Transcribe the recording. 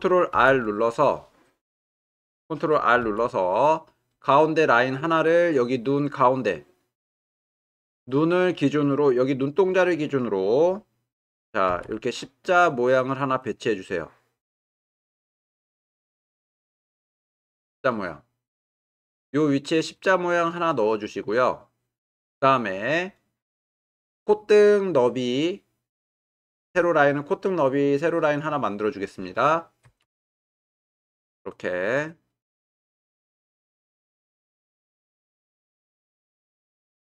컨트롤 R 눌러서 가운데 라인 하나를 여기 눈 가운데 눈을 기준으로 여기 눈동자를 기준으로 자 이렇게 십자 모양을 하나 배치해 주세요. 십자 모양 요 위치에 십자 모양 하나 넣어 주시고요. 그 다음에 콧등 너비 세로 라인은 콧등 너비 세로 라인 하나 만들어 주겠습니다. 이렇게